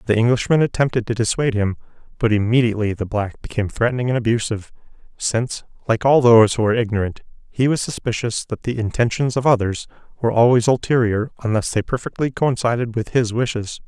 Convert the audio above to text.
The Englishman attempted to dissuade him, but immediately the black became threatening and abusive, since, like all those who were ignorant, he was suspicious that the intentions of others were always ulterior unless they perfectly coincided with his wishes.